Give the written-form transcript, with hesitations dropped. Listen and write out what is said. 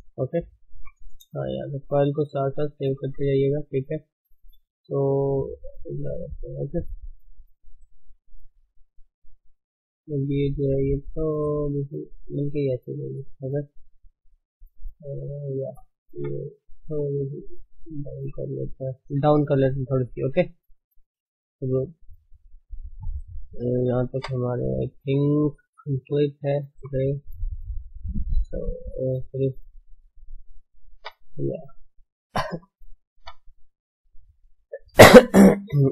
Okay. हाँ यार, तो फाइल को साथ साथ सेव करते जाइएगा, ठीक है। तो ओके, ये जो है ये तो मिल के ऐसे अगर या ये डाउन कर लेते हैं थोड़ी सी, ओके। तो यहाँ तक हमारे आई थिंक कंप्लीट है। तो